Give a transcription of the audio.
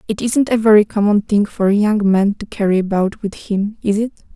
It isn't a very common thing for a young man to carry about with him, is it?